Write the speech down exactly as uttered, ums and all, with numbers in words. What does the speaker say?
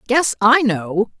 Guess I know.